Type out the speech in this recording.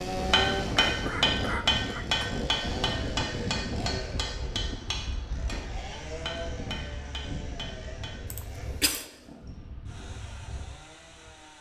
(no speech)